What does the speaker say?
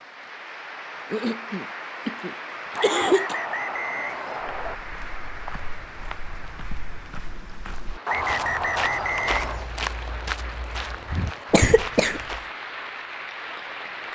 (no speech)